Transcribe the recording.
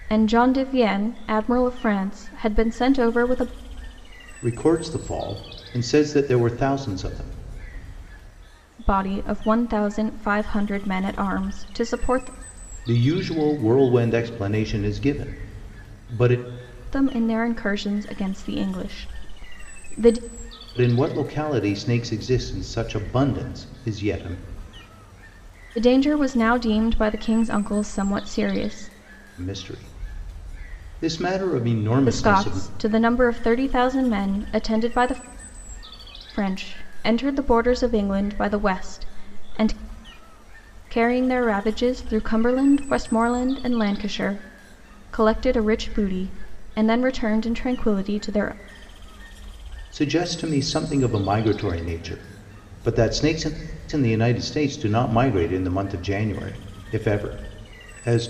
and John de Vienne, Admiral of France, had been sent over with a... records the fall and says that there were thousands of them. Body of 1,500 men-at-arms to support them. The usual whirlwind explanation is given, but them in their incursions against the English. But in what locality snakes exist in such abundance is yet the danger was now deemed by the king's uncles somewhat serious. Mystery. This matter of enormous... The Scots, to the number of 30,000 men, attended by the French, entered the borders of England by the west, and carrying their ravages through Cumberland, Westmoreland, and Lancashire, collected a rich booty, and then returned in tranquility to their... Suggests to me something of a migratory nature, but that snakes in the United States do not migrate in the month of January, if ever, as